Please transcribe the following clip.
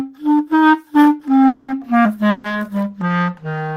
(no speech)